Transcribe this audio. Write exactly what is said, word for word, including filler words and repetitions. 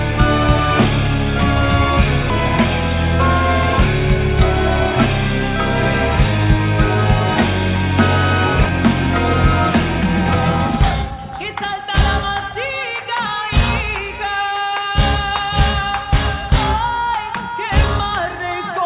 (no speech)